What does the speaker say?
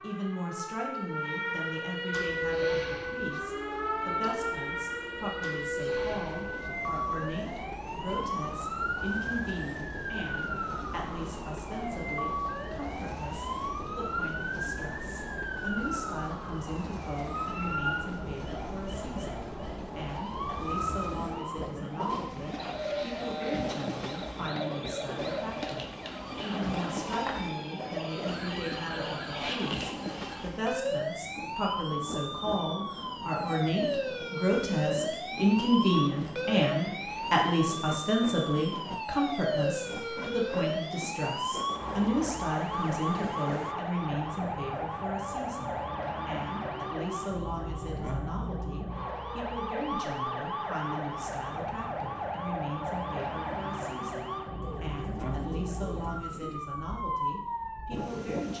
Even more strikingly than the everyday habit of the priest, the vestments, properly St. Paul, are ornate, grotesque, inconvenient, and, at least ostensibly, comfortless to the point of distress. A new style comes into vogue and remains in favor for a season, and, at least so long as it is a novelty, people very generally find the new style attractive. Even more strikingly than the everyday habit of the priest, the vestments, properly so called, are ornate, grotesque, inconvenient, and, at least ostensibly, comfortless to the point of distress. A new style comes into vogue and remains in favor for a season, and, at least so long as it is a novelty, people very generally find the new style attractive and remains in favor for a season, and, at least so long as it is a novelty, people very